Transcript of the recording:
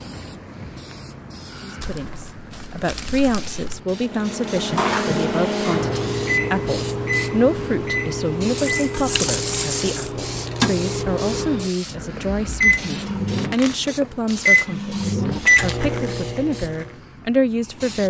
These puddings, about 3 ounces, will be found sufficient for the above quantity. Apples. No fruit is so universally popular as the apple. Cherries are also used as a dry sweetmeat and in sugar plums or comfits, are pickled with vinegar, and are used for various